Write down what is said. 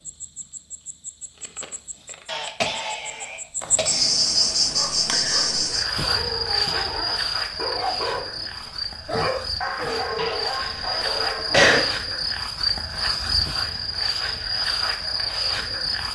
(no speech)